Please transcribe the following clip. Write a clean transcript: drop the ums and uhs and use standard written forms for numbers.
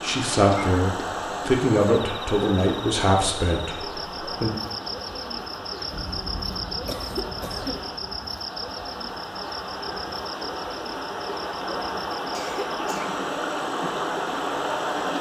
She sat there, thinking of it till the night was half spent.